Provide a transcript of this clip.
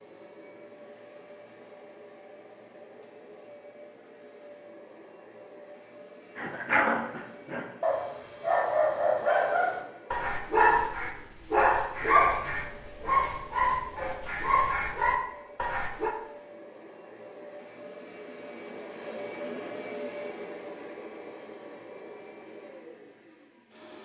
(no speech)